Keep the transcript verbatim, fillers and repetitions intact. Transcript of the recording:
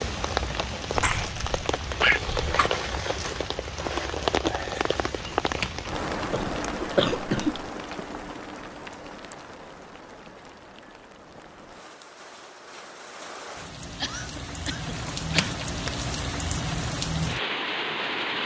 (no speech)